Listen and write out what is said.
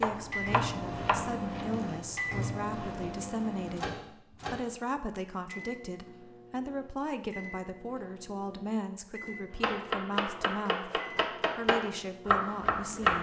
The explanation of sudden illness was rapidly disseminated, but as rapidly contradicted, and the reply given by the porter to all demands quickly repeated from mouth to mouth, "Her ladyship will not receive."